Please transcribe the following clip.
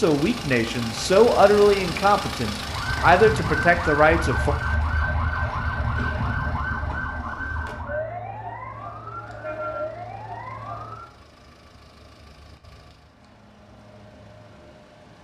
a weak nation so utterly incompetent either to protect the rights of